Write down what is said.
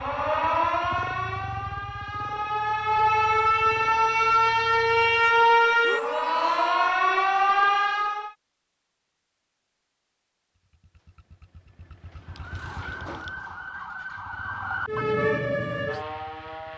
(no speech)